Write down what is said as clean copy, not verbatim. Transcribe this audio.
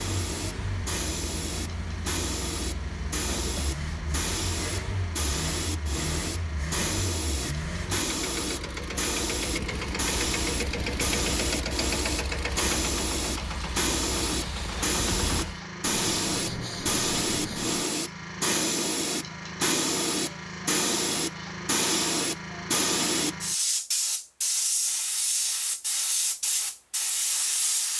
(no speech)